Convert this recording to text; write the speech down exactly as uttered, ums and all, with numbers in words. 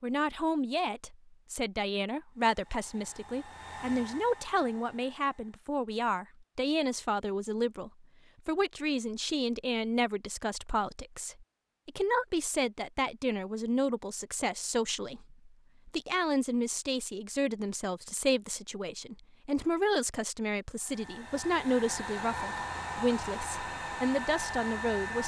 "We're not home yet," said Diana, rather pessimistically, "and there's no telling what may happen before we are." Diana's father was a Liberal, for which reason she and Anne never discussed politics. It cannot be said that that dinner was a notable success socially. The Allens and Miss Stacy exerted themselves to save the situation, and Marilla's customary placidity was not noticeably ruffled, windless, and the dust on the road was